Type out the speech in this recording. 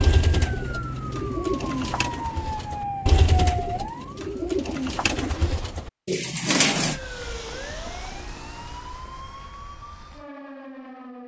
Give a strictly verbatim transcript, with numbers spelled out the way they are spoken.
(no speech)